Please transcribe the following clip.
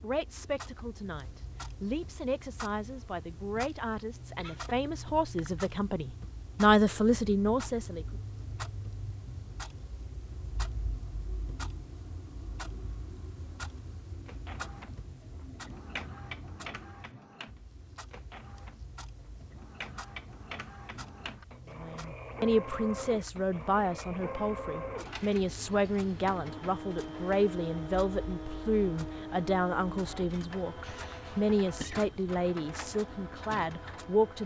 Great spectacle tonight. Leaps and exercises by the great artists and the famous horses of the company. Neither Felicity nor Cecily could... Many a princess rode by us on her palfrey. Many a swaggering gallant ruffled it bravely in velvet and plume adown Uncle Stephen's Walk. Many a stately lady, silken clad, walked